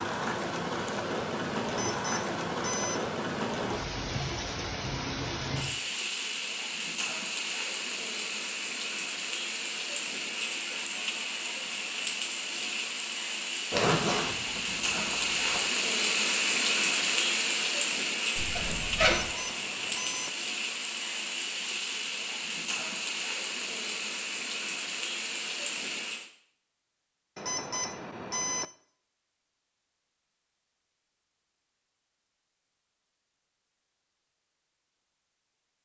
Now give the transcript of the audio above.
(no speech)